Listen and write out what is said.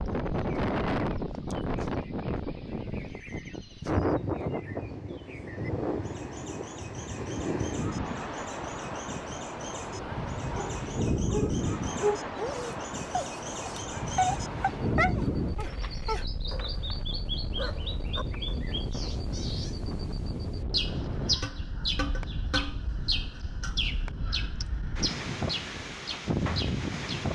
(no speech)